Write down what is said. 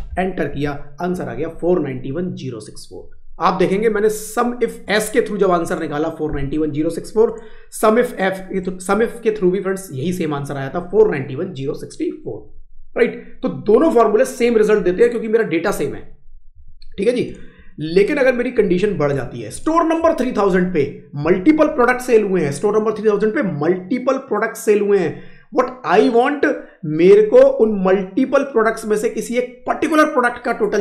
Enter किया, answer आ गया 491,064। आप देखेंगे मैंने सम इफ एस के थ्रू जब आंसर निकाला 491,064, सम इफ के थ्रू भी फ्रेंड्स यही सेम आंसर आया था 491,064, राइट। तो दोनों फॉर्मूले सेम रिजल्ट देते हैं क्योंकि मेरा डेटा सेम है, ठीक है जी। लेकिन अगर मेरी कंडीशन बढ़ जाती है, स्टोर नंबर 3000 पे मल्टीपल प्रोडक्ट सेल हुए हैं, स्टोर नंबर 3000 पे मल्टीपल प्रोडक्ट सेल हुए हैं, व्हाट आई वांट, मेरे को उन मल्टीपल प्रोडक्ट्स में से किसी एक पर्टिकुलर प्रोडक्ट का टोटल